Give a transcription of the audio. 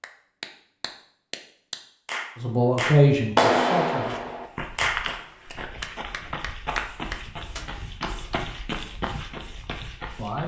occasion, etc. Why?